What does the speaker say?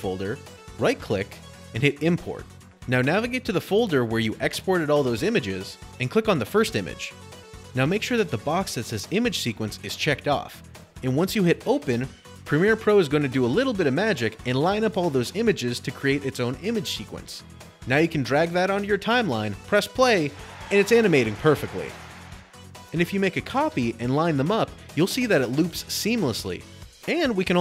folder, right-click, and hit Import. Now navigate to the folder where you exported all those images, and click on the first image. Now make sure that the box that says Image Sequence is checked off, and once you hit Open, Premiere Pro is going to do a little bit of magic and line up all those images to create its own image sequence. Now you can drag that onto your timeline, press play, and it's animating perfectly. And if you make a copy and line them up, you'll see that it loops seamlessly. And we can